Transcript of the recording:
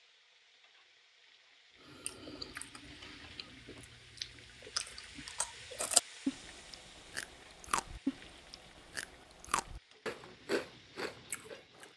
(no speech)